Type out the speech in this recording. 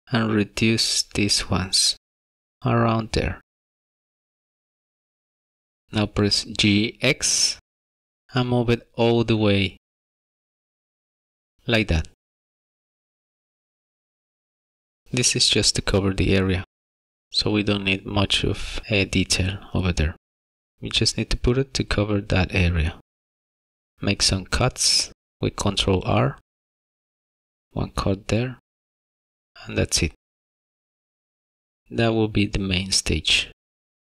and reduce these ones around there. Now press GX and move it all the way like that. This is just to cover the area, so we don't need much of a detail over there. We just need to put it to cover that area. Make some cuts with Ctrl R. One cut there, and that's it. That will be the main stage.